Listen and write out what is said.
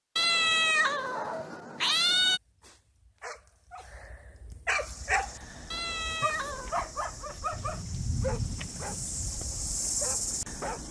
(no speech)